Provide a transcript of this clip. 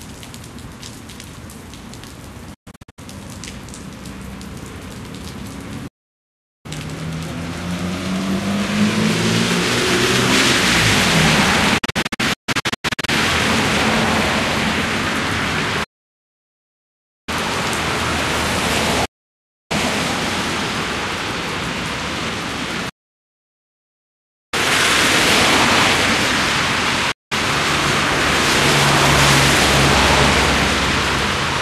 (no speech)